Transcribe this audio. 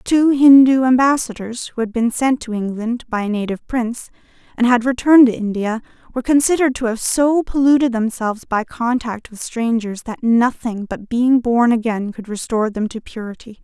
2 Hindu ambassadors who had been sent to England by a native prince and had returned to India were considered to have so polluted themselves by contact with strangers that nothing but being born again could restore them to purity.